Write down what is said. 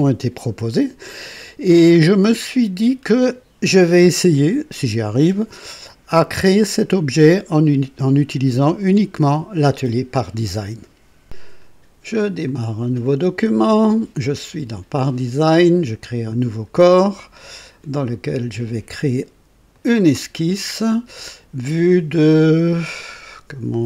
ont été proposés. Et je me suis dit que je vais essayer, si j'y arrive, à créer cet objet en utilisant uniquement l'atelier Part Design. Je démarre un nouveau document, je suis dans Part Design, je crée un nouveau corps dans lequel je vais créer une esquisse vue de...